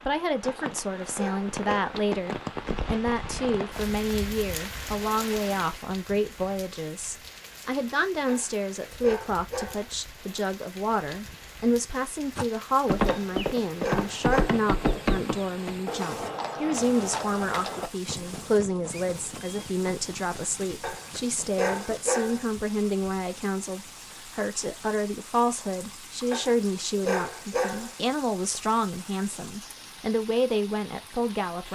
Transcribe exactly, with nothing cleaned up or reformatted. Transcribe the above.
But I had a different sort of sailing to that later, and that too for many a year, a long way off on great voyages. I had gone downstairs at three o'clock to fetch the jug of water, and was passing through the hall with it in my hand when a sharp knock at the front door made me jump. He resumed his former occupation, closing his lids as if he meant to drop asleep. She stared, but soon comprehending why I counseled her to utter the falsehood, she assured me she would not complain. The animal was strong and handsome, and away they went at full gallop